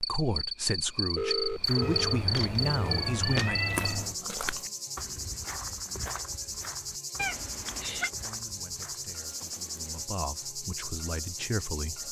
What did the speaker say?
Court, said Scrooge, through which we hurry now is where my... went upstairs into the room above, which was lighted cheerfully,